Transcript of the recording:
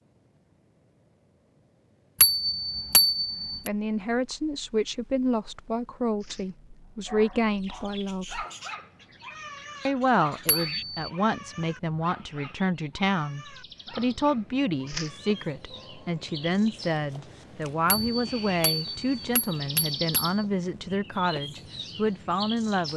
And the inheritance which had been lost by cruelty was regained by love. Very well, it would at once make them want to return to town. But he told Beauty his secret, and she then said that while he was away, 2 gentlemen had been on a visit to their cottage who had fallen in love